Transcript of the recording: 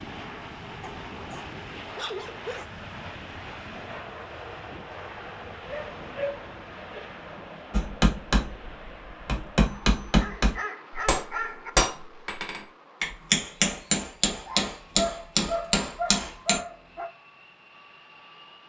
(no speech)